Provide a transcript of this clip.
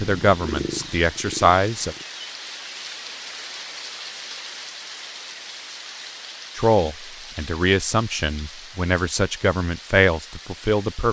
to their governments the exercise of control and the reassumption whenever such government fails to fulfill the purpose